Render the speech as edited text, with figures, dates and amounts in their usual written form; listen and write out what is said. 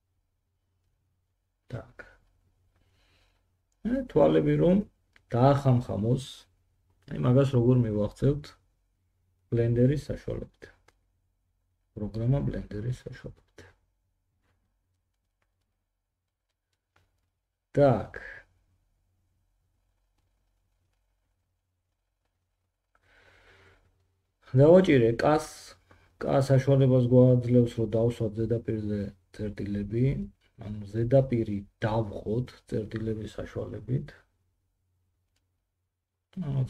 Так. თვალები რომ დაახამხამოს, აი მაგას როგორ მივახცევთ Blender-ის საშუალებით. პროგრამა Blender-ის საშუალებით. Так. დავაჭირე კას საშუალებას გვაძლევს რომ დავსვათ ზედაპირზე წერტილები, ანუ ზედაპირი დავღოთ წერტილების საშუალებით.